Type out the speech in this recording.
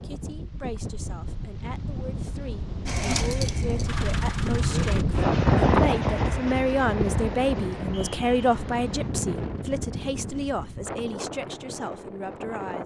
Kitty braced herself, and at the word 3, they all exerted their utmost strength. They played that little Marianne was their baby and was carried off by a gypsy, flitted hastily off as Ellie stretched herself and rubbed her eyes.